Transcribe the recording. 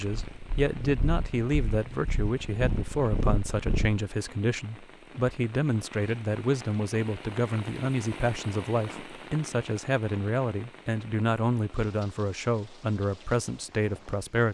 Yet did not he leave that virtue which he had before upon such a change of his condition, but he demonstrated that wisdom was able to govern the uneasy passions of life, in such as have it in reality, and do not only put it on for a show, under a present state of prosperity.